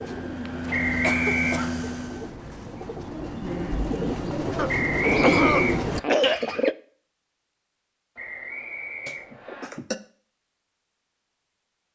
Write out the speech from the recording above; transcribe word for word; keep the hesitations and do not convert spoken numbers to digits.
(no speech)